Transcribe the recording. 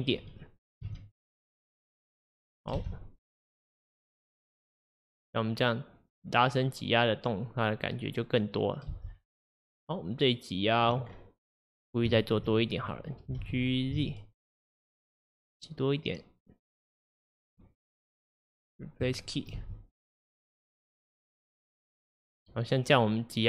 点。好，那我们这样拉伸挤压的动，它的感觉就更多了。好，我们这里挤压故意再做多一点好了 ，GZ 挤多一点 ，Replace Key。好像这样，我们挤压。